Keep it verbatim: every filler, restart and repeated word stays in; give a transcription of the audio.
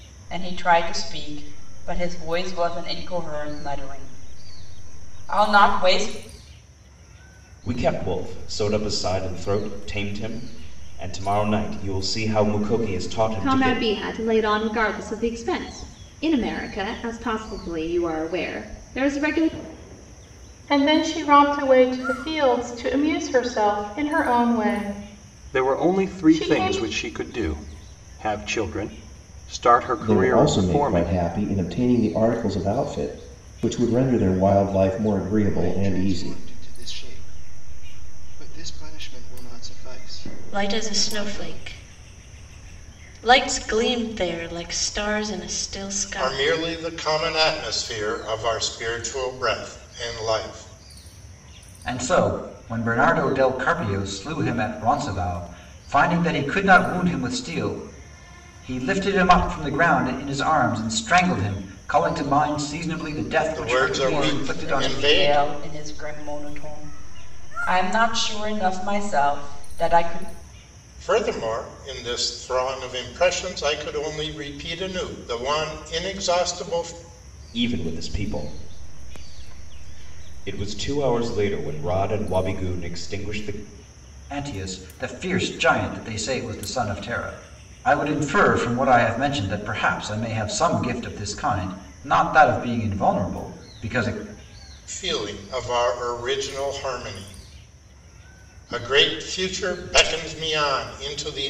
and he tried to speak, but his voice was an incoherent muttering. I'll not waste... We kept Wolf, sewed up his side and throat, tamed him, and tomorrow night you will see how Mukoki has taught him Comrade to get... Comrade B had to lay it on regardless of the expense. In America, as possibly you are aware, there is a regular... And then she romped away to the fields to amuse herself in her own way. There were only three she things came... which she could do. Have children, start her career as a foreman. They were also made quite happy in obtaining the articles of outfit, which would render their wild life more agreeable and easy. But this punishment will not suffice. Light as a snowflake. Lights gleamed there like stars in a still sky. Are merely the common atmosphere of our spiritual breath and life. And so, when Bernardo del Carpio slew him at Roncesvalles, finding that he could not wound him with steel, he lifted him up from the ground in his arms and strangled him, calling to mind seasonably the death the which Hercules inflicted on him. In his grim monotone. I am not sure enough myself that I could... Furthermore, in this throng of impressions, I could only repeat anew the one inexhaustible... Even with his people. It was two hours later when Rod and Wabigoon extinguished the... Antaeus, the fierce giant that they say was the son of Terra. I would infer from what I have mentioned that perhaps I may have some gift of this kind, not that of being invulnerable, because it... Feeling of our original harmony. A great future beckons me on into the